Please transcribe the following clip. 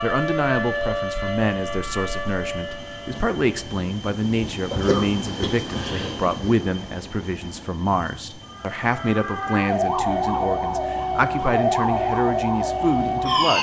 Their undeniable preference for men as their source of nourishment is partly explained by the nature of the remains of the victims they have brought with them as provisions from Mars. They are half made up of glands and tubes and organs, occupied in turning heterogeneous food into blood.